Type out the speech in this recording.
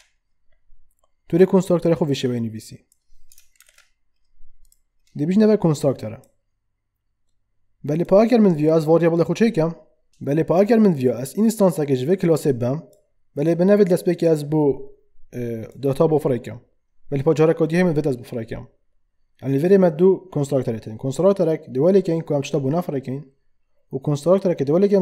توی کنستراکتور خو ویشه بنویسی. دیبیش نبر کنستراکتوره. ولی پا اگر من ویا از واریبل خو چیکم؟ ولی پا اگر من ویا از اینستانس که جوه کلاس بم، ولی بنوید دست بکی از بو داتا بفرکم. ولی پا جاره کدیه من ود از بفرکم. یعنی وری مدو کنستراکتور تن. کنستراکتورک دوالی که این کوام چتا بو نفرکین و کنستراکتورک دوالی که